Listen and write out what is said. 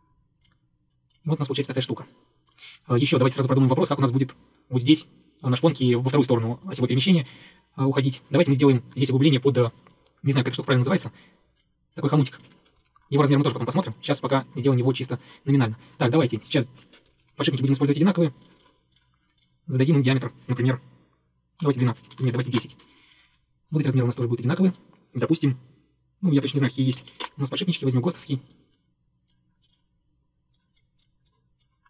Вот у нас получается такая штука. Еще давайте сразу продумаем вопрос, как у нас будет вот здесь на шпонке во вторую сторону осевое перемещение уходить. Давайте мы сделаем здесь углубление под, не знаю, как эта штука правильно называется, такой хомутик. Его размер мы тоже потом посмотрим. Сейчас пока сделаем его чисто номинально. Так, давайте сейчас подшипники будем использовать одинаковые. Зададим им диаметр, например, давайте 12, нет, давайте 10. Вот эти размеры у нас тоже будут одинаковые. Допустим, ну я точно не знаю, какие есть у нас подшипнички, возьмем ГОСТовский.